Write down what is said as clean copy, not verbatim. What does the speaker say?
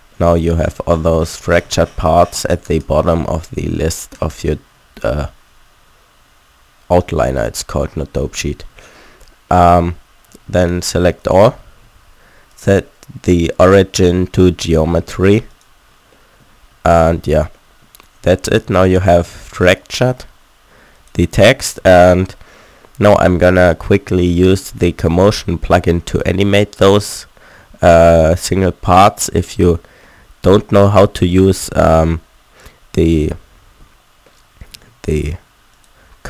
Now you have all those fractured parts at the bottom of the list of your outliner. It's called, not dope sheet. Then select all, set the origin to geometry, and yeah, that's it. Now you have fractured the text, and now I'm gonna quickly use the Commotion plugin to animate those single parts. If you don't know how to use the